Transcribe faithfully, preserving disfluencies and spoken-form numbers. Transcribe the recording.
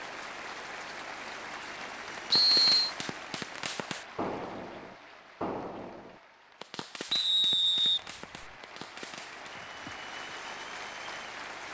(no speech)